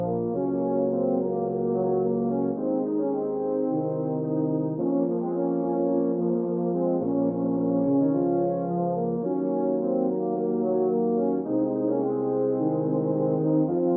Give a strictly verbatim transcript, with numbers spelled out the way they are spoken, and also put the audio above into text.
(no speech)